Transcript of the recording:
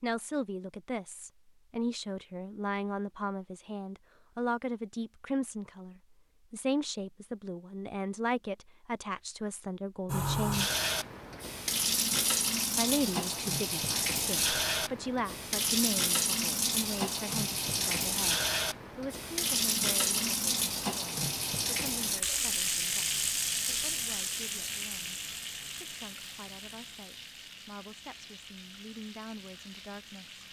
Now, Sylvie, look at this." And he showed her, lying on the palm of his hand, a locket of a deep crimson color, the same shape as the blue one, and, like it, attached to a slender golden chain. My lady was too dignified to speak, but she laughed like the name of a horse and waved her handkerchief above her head. It was clear to her very little for something very clever had been done, but what it was she had yet to learn. It sunk quite out of our sight. Marble steps were seen, leading downwards into darkness.